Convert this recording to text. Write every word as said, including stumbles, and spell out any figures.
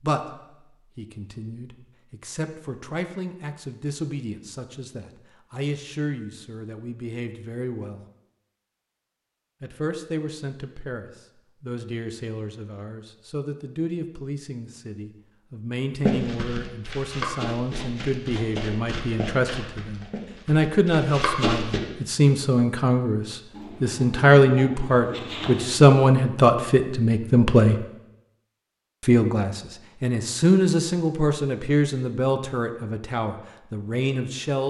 But, he continued, except for trifling acts of disobedience such as that, I assure you, sir, that we behaved very well. At first they were sent to Paris, those dear sailors of ours, so that the duty of policing the city, of maintaining order, enforcing silence and good behavior might be entrusted to them. And I could not help smiling. It seemed so incongruous, this entirely new part which someone had thought fit to make them play. Field glasses. And as soon as a single person appears in the bell turret of a tower, the rain of shells